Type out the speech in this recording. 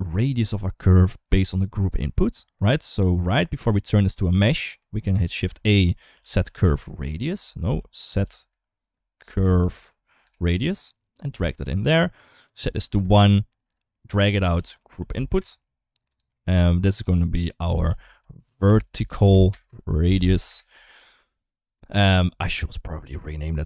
radius of our curve based on the group input, right? So right before we turn this to a mesh, we can hit Shift A, set curve radius. No, set curve radius, and drag that in there. Set this to 1, drag it out, group input. This is going to be our vertical radius. I should probably rename that